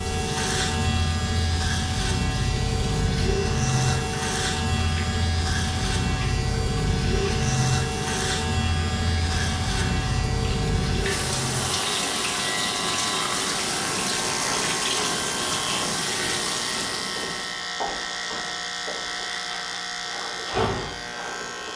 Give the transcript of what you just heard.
(no speech)